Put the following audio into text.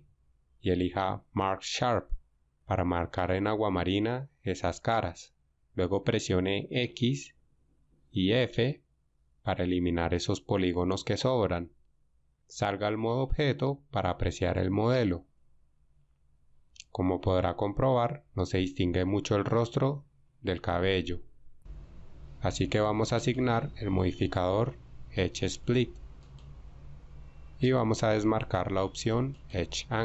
y elija Mark Sharp para marcar en agua marina esas caras. Luego presione X y F para eliminar esos polígonos que sobran. Salga al modo objeto para apreciar el modelo. Como podrá comprobar, no se distingue mucho el rostro del cabello. Así que vamos a asignar el modificador Edge Split y vamos a desmarcar la opción Edge Angle.